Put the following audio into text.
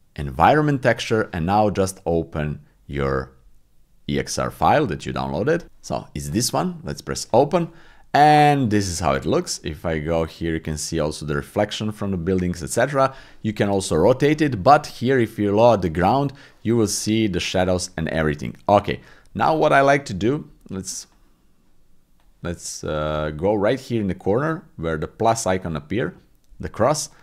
environment texture, and now just open your EXR file that you downloaded. So it's this one. Let's press open. And this is how it looks. If I go here, you can see also the reflection from the buildings, etc. You can also rotate it, but here, if you lower the ground, you will see the shadows and everything. Okay, now what I like to do, let's go right here in the corner where the plus icon appears, the cross.